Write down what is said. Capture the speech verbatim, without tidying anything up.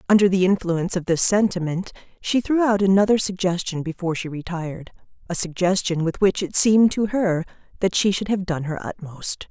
Under the influence of this sentiment, she threw out another suggestion before she retired, a suggestion with which it seemed to her that she should have done her utmost.